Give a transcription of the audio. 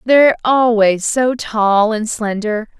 They're always so tall and slender.